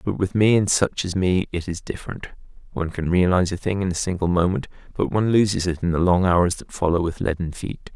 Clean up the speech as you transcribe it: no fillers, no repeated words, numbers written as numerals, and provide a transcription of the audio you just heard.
But with me and such as me, it is different. One can realize a thing in a single moment, but one loses it in the long hours that follow with leaden feet.